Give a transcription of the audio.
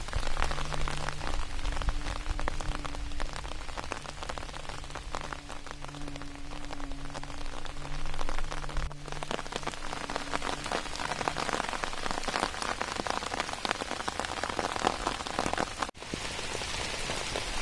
(no speech)